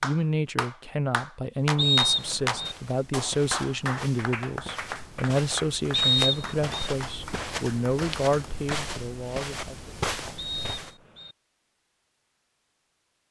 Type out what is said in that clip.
Human nature cannot by any means subsist without the association of individuals, and that association never could have place were no regard paid for the laws of